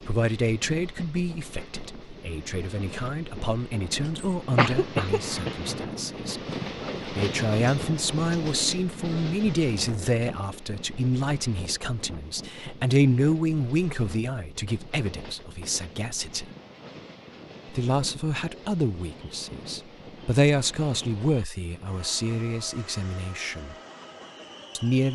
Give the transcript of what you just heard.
provided a trade could be effected. A trade of any kind, upon any terms, or under any circumstances. A triumphant smile was seen for many days thereafter to enlighten his countenance, and a knowing wink of the eye to give evidence of his sagacity. The philosopher had other weaknesses, but they are scarcely worthy our serious examination. Nearly